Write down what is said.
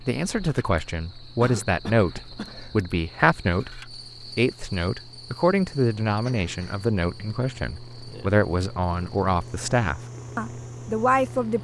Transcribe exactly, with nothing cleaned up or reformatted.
The answer to the question, what is that note, would be half note, eighth note, according to the denomination of the note in question, whether it was on or off the staff. Ah, the wife of the